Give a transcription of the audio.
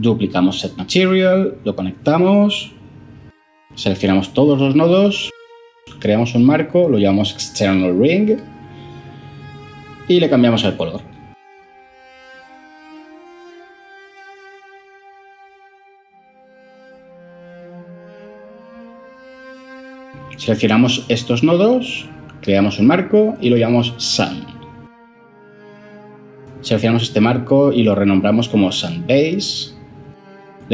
Duplicamos Set Material, lo conectamos, seleccionamos todos los nodos, creamos un marco, lo llamamos External Ring y le cambiamos el color. Seleccionamos estos nodos, creamos un marco y lo llamamos Sun. Seleccionamos este marco y lo renombramos como Sun Base.